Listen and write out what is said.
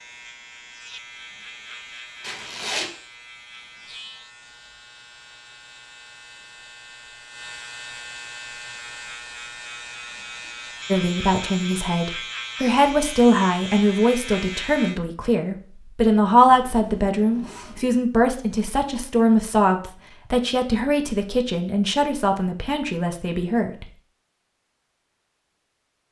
without turning his head. Her head was still high, and her voice still determinedly clear. But in the hall outside the bedroom, Susan burst into such a storm of sobs that she had to hurry to the kitchen and shut herself in the pantry lest they be heard.